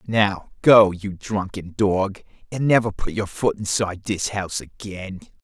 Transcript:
Now, go, you drunken dog, and never put your foot inside this house again.